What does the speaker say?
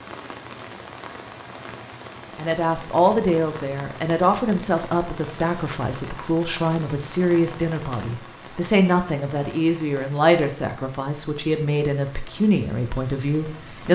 and had asked all the Dales there, and had offered himself up as a sacrifice at the cruel shrine of a serious dinner party, to say nothing of that easier and lighter sacrifice which he had made in a pecuniary point of view,